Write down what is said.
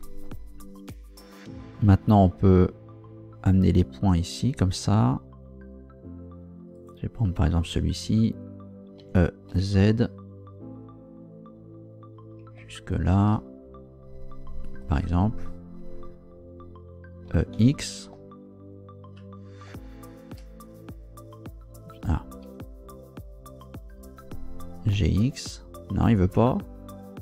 Maintenant, on peut amener les points ici, comme ça. Je vais prendre par exemple celui-ci. Z. Jusque là. Par exemple. X. Ah. GX. Non, il veut pas.